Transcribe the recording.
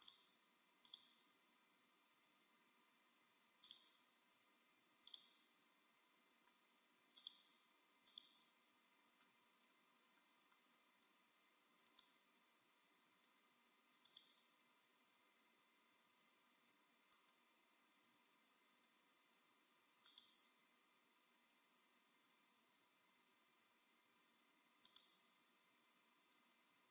(no speech)